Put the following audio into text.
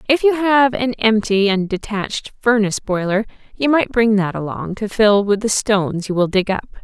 If you have an empty and detached furnace boiler, you might bring that along to fill with the stones you will dig up.